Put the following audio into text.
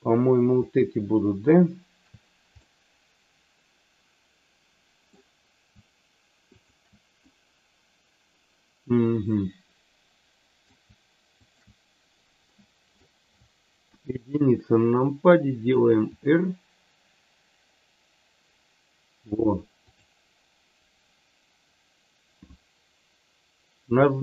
По-моему, вот эти будут, да? Угу. Единица на нампаде, делаем R. Вот.